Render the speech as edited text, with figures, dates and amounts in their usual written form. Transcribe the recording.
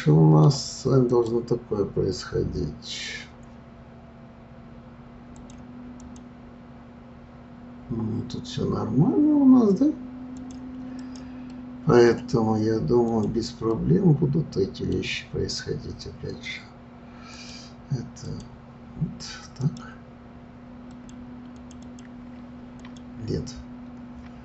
Что у нас с вами должно такое происходить? Тут все нормально у нас, да? Поэтому, я думаю, без проблем будут эти вещи происходить опять же. Это вот так. Нет.